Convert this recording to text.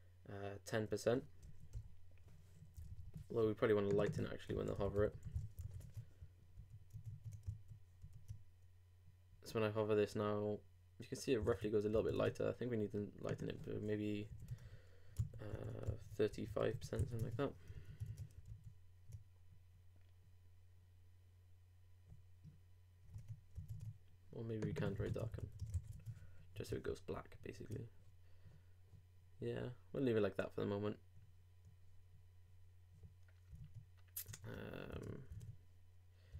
10%. Although we probably want to lighten it actually when they hover it. So when I hover this now, you can see it roughly goes a little bit lighter. I think we need to lighten it to maybe 35%, something like that. Or maybe we can try darken, just so it goes black basically. Yeah, we'll leave it like that for the moment.